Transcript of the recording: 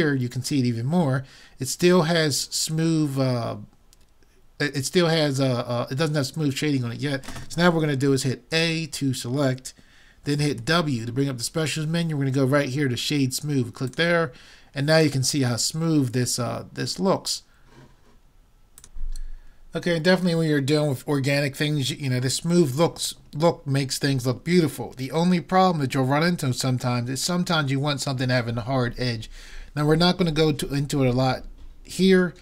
here you can see it even more. It still has smooth, it doesn't have smooth shading on it yet. So now what we're going to do is hit A to select, then hit W to bring up the specials menu. We're going to go right here to shade smooth. Click there, and now you can see how smooth this looks. Okay, definitely when you're dealing with organic things, you know, the smooth look makes things look beautiful. The only problem that you'll run into sometimes is sometimes you want something having a hard edge. Now we're not going to go into it a lot here.